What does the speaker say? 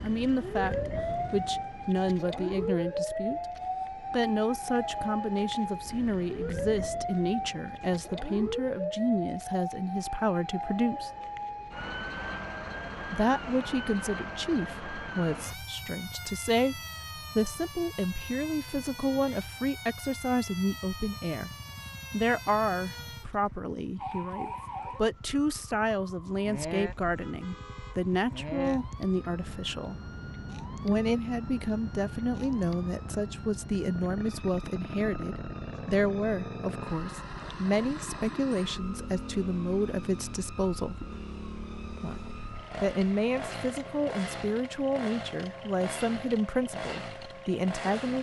I mean the fact, which none but the ignorant dispute, that no such combinations of scenery exist in nature as the painter of genius has in his power to produce. That which he considered chief was, strange to say, the simple and purely physical one of free exercise in the open air. There are, properly, he writes, but two styles of landscape gardening, the natural and the artificial. When it had become definitely known that such was the enormous wealth inherited, there were, of course, many speculations as to the mode of its disposal. That in man's physical and spiritual nature lies some hidden principle, the antagonist